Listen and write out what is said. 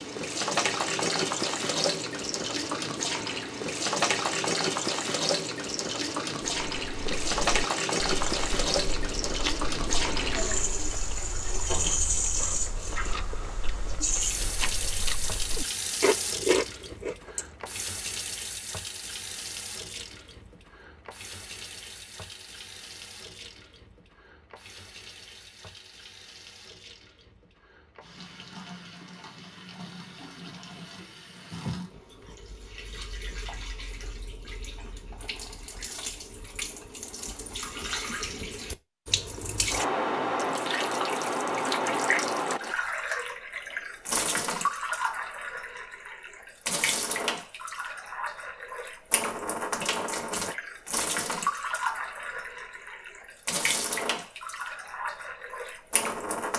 (no speech)